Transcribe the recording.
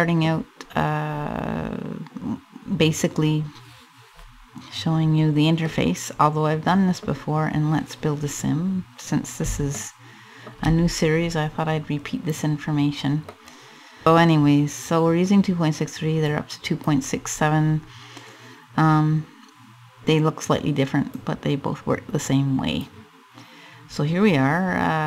starting out basically showing you the interface, although I've done this before in Let's Build a Sim. Since this is a new series, I thought I'd repeat this information. So anyways, so we're using 2.63, they're up to 2.67. They look slightly different, but they both work the same way. So here we are.